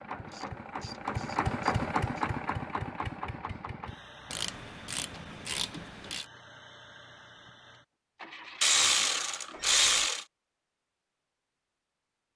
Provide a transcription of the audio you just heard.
(no speech)